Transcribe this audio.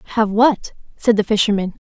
Have what? Said the fisherman.